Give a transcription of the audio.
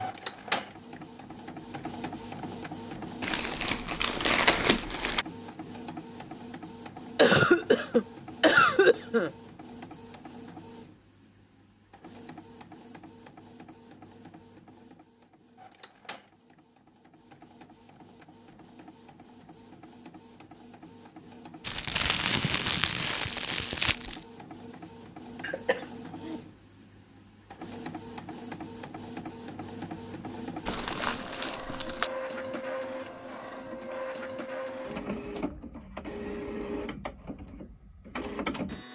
(no speech)